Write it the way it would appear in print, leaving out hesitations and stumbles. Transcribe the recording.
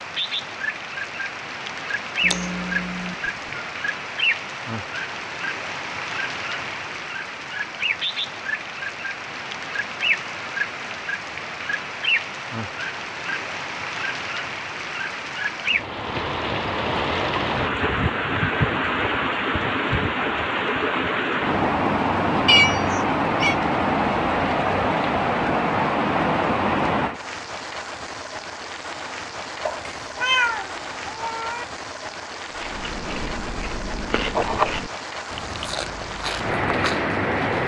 (no speech)